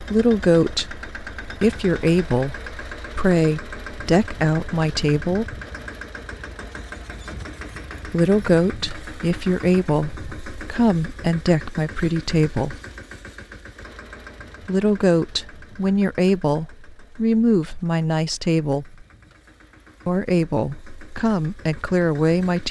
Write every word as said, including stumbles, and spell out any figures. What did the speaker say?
Little goat, if you're able, pray, deck out my table. Little goat, if you're able, come and deck my pretty table. Little goat, when you're able, remove my nice table. Or able, come and clear away my